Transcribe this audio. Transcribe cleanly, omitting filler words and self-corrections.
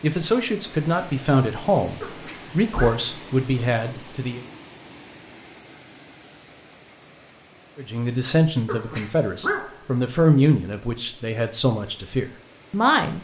If associates could not be found at home, recourse would be had to the encouraging the dissensions of the Confederacy from the firm union of which they had so much to fear. Mine